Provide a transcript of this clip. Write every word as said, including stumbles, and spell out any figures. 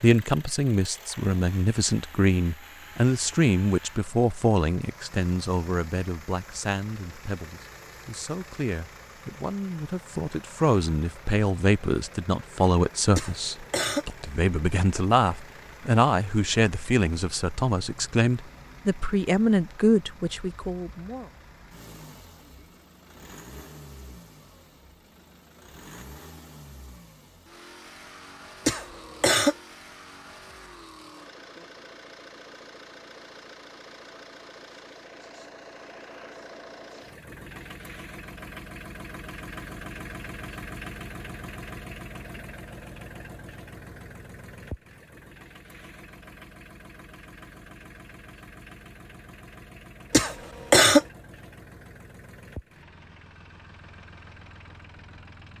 The encompassing mists were a magnificent green, and the stream, which before falling extends over a bed of black sand and pebbles, was so clear that one would have thought it frozen if pale vapours did not follow its surface. Doctor Weber began to laugh, and I, who shared the feelings of Sir Thomas, exclaimed, "The preeminent good which we call moral."